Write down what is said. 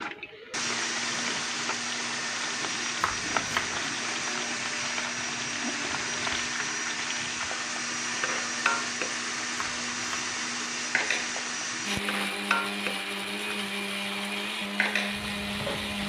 (no speech)